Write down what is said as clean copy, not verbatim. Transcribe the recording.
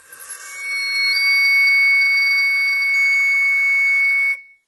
(no speech)